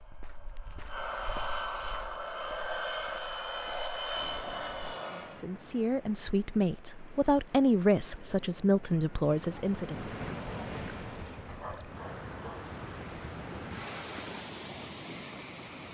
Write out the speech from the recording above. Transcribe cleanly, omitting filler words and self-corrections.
Sincere and sweet mate, without any risk such as Milton deplores as incident.